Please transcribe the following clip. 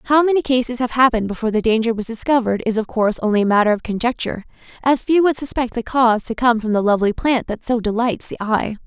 How many cases have happened before the danger was discovered is of course only a matter of conjecture, as few would suspect the cause to come from the lovely plant that so delights the eye.